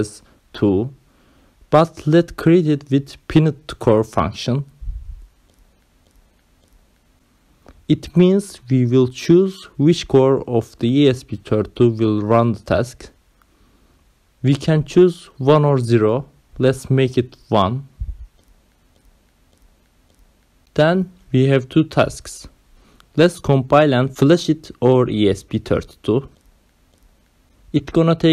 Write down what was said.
too, but let's create it with pinit to core function. It means we will choose which core of the ESP32 will run the task. We can choose 1 or 0. Let's make it 1. Then we have 2 tasks. Let's compile and flash it over ESP32. It's gonna take